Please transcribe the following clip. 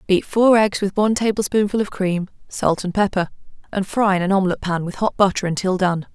Beat 4 eggs with 1 tablespoonful of cream, salt and pepper, and fry in an omelette pan with hot butter until done.